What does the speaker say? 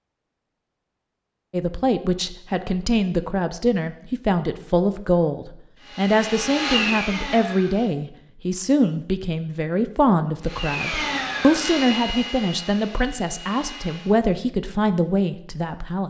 The plate which had contained the Crab's dinner, he found it full of gold, and as the same thing happened every day, he soon became very fond of the Crab. No sooner had he finished than the Princess asked him whether he could find the way to that palace.